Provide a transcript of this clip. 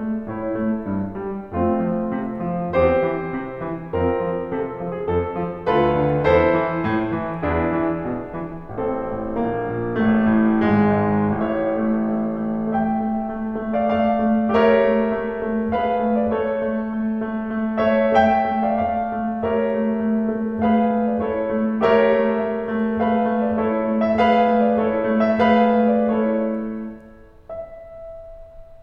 (no speech)